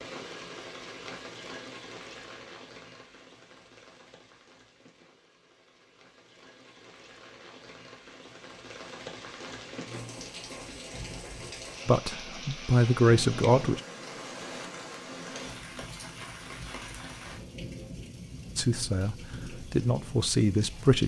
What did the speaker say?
But by the grace of God, Soothsayer did not foresee this British